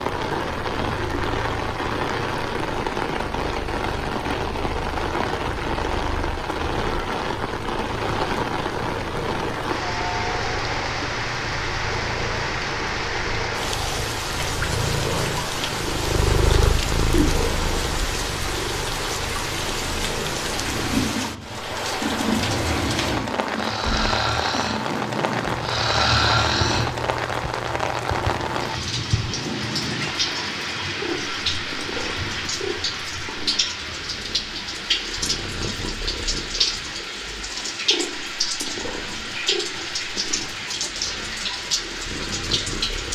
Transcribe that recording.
(no speech)